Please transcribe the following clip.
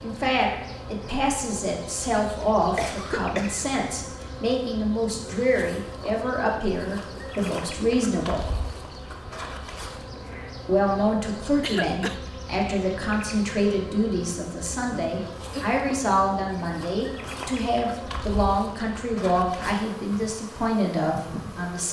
In fact, it passes itself off for common sense, making the most dreary ever appear the most reasonable. Well known to clergymen, after the concentrated duties of the Sunday, I resolved on Monday to have the long country walk I had been disappointed of on the